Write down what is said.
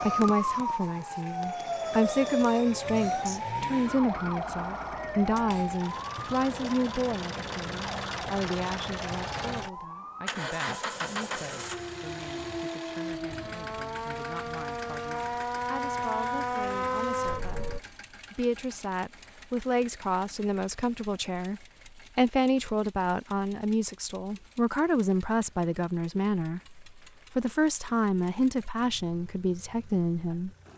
I kill myself when I see you. I am sick of my own strength that turns in upon itself, and dies, and rises new born like a flame, out of the ashes of that horrible death." "I can bet that you said it to a man who could turn her head to anything and did not mind hard knocks." At a sprawled McLean on a sofa, Beatrice sat, with legs crossed in the most comfortable chair, and Fanny twirled about on a music stool. Ricardo was impressed by the governor's manner. For the first time a hint of passion could be detected in him.